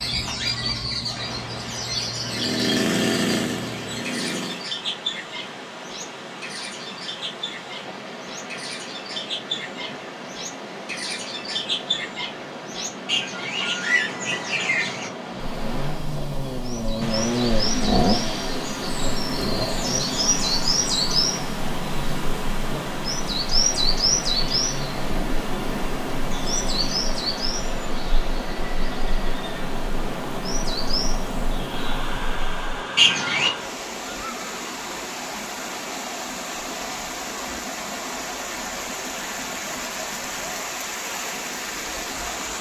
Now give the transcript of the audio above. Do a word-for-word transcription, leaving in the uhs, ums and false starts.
(no speech)